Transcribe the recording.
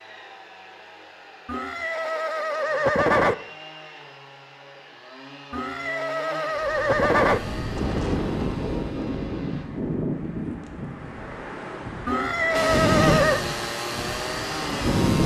(no speech)